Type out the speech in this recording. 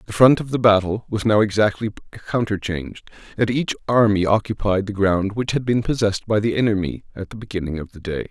The front of the battle was now exactly counterchanged, that each army occupied the ground which had been possessed by the enemy at the beginning of the day.